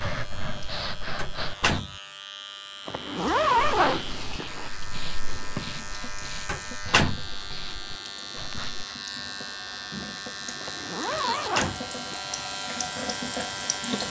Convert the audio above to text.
(no speech)